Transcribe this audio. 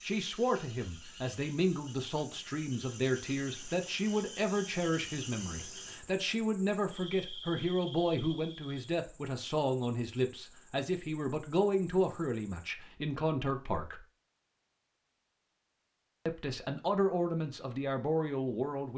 She swore to him, as they mingled the salt streams of their tears, that she would ever cherish his memory, that she would never forget her hero boy who went to his death with a song on his lips, as if he were but going to a hurley match in Clontarf Park. And other ornaments of the arboreal world